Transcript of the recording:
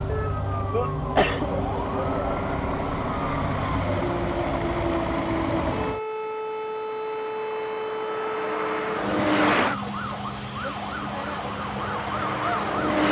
(no speech)